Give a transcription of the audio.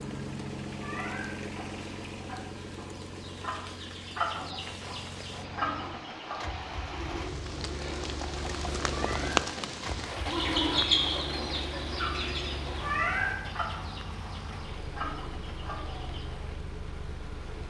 (no speech)